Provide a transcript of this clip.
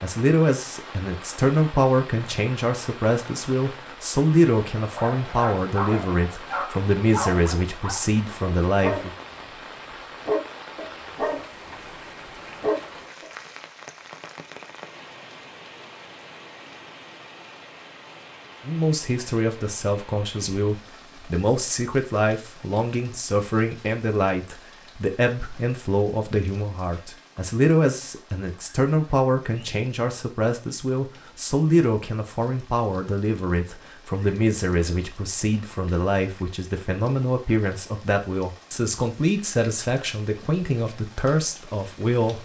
As little as an external power can change or suppress this will, so little can a foreign power deliver it from the miseries which proceed from the life. In most history of the self-conscious will, the most secret life, longing, suffering, and delight, the ebb and flow of the human heart. As little as an external power can change or suppress this will, so little can a foreign power deliver it from the miseries which proceed from the life which is the phenomenal appearance of that will. This is complete satisfaction, the quenching of the thirst of will,